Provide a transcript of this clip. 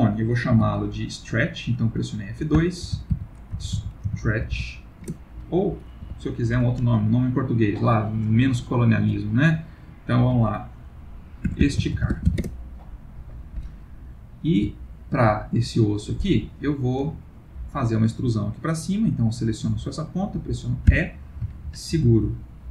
Eu vou chamá-lo de stretch, então pressionei F2, stretch, ou se eu quiser um outro nome em português, lá, menos colonialismo, né? Então vamos lá, esticar. E para esse osso aqui, eu vou fazer uma extrusão aqui para cima, então eu seleciono só essa ponta, pressiono E, seguro